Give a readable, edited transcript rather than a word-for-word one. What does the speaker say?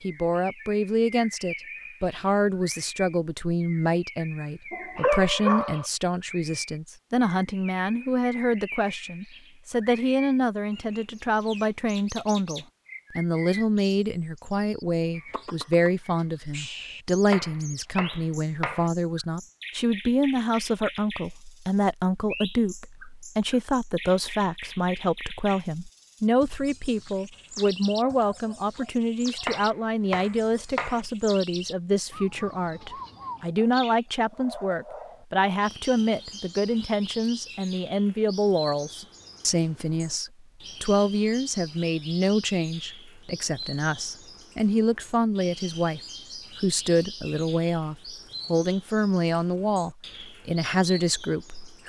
He bore up bravely against it, but hard was the struggle between might and right, oppression and staunch resistance. Then a hunting man, who had heard the question, said that he and another intended to travel by train to Oundle. And the little maid, in her quiet way, was very fond of him, delighting in his company when her father was not. She would be in the house of her uncle, and that uncle a duke, and she thought that those facts might help to quell him. No three people would more welcome opportunities to outline the idealistic possibilities of this future art. I do not like Chaplin's work, but I have to admit the good intentions and the enviable laurels. Same, Phineas. 12 years have made no change, except in us. And he looked fondly at his wife, who stood a little way off, holding firmly on the wall, in a hazardous group,